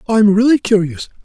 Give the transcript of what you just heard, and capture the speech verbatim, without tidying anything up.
I'm really curious.